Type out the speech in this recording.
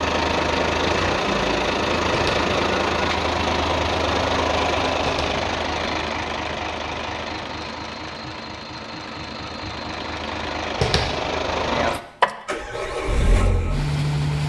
(no speech)